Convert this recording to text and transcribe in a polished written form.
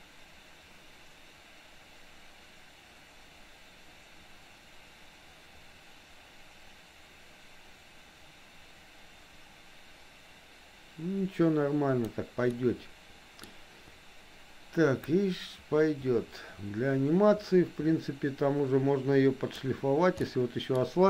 Ничего, нормально так пойдет. Так, и пойдет. Для анимации, в принципе, там уже можно ее подшлифовать, если вот еще ослабить.